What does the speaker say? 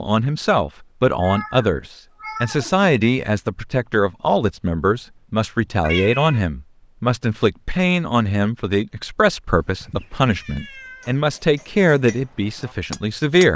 on himself, but on others. And society, as the protector of all its members, must retaliate on him, must inflict pain on him for the express purpose of punishment, and must take care that it be sufficiently severe.